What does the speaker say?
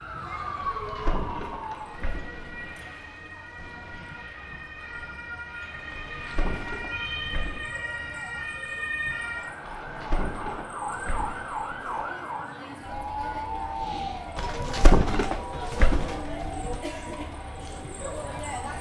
(no speech)